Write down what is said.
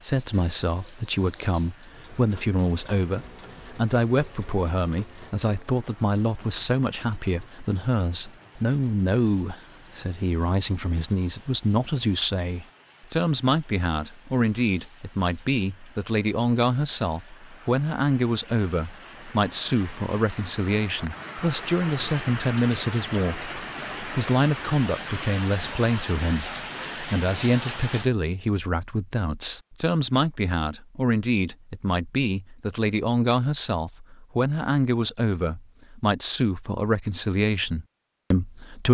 said to myself that she would come when the funeral was over, and I wept for poor Hermy, as I thought that my lot was so much happier than hers. "No, no," said he, rising from his knees, "it was not as you say. Terms might be had, or indeed it might be that Lady Ongar herself, when her anger was over, might sue for a reconciliation." Thus, during the second 10 minutes of his walk, his line of conduct became less plain to him, and as he entered Piccadilly he was racked with doubts. Terms might be had, or indeed it might be that Lady Ongar herself, when her anger was over, might sue for a reconciliation. To